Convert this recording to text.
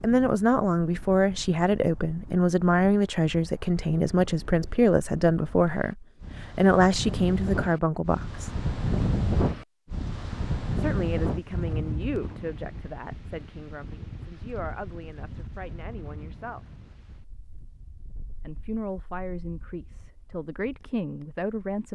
And then it was not long before she had it open and was admiring the treasures it contained as much as Prince Peerless had done before her. And at last she came to the carbuncle box. "Certainly it is becoming in you to object to that," said King Grumpy, "since you are ugly enough to frighten anyone yourself." And funeral fires increase, till the great king, without a ransom